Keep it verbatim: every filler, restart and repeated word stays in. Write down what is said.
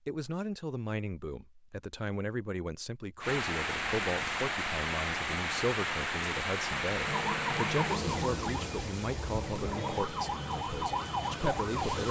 It was not until the mining boom, at the time when everybody went simply crazy over the cobalt-porcupine mines of the new silver country near the Hudson Bay, that Jefferson Thorpe reached what you might call public importance in the Mariposa. Pepperleaf